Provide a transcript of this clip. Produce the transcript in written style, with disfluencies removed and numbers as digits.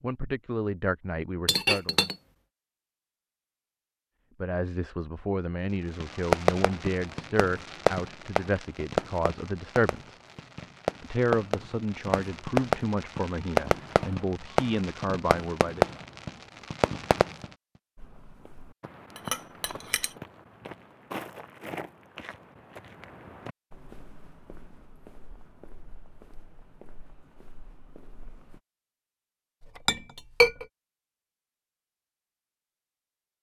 One particularly dark night, we were startled. But as this was before the man-eaters were killed, no one dared stir out to investigate the cause of the disturbance. The terror of the sudden charge had proved too much for Mahina, and both he and the carbine were by this time.